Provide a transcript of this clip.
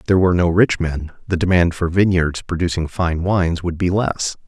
there were no rich men, the demand for vineyards producing fine wines would be less.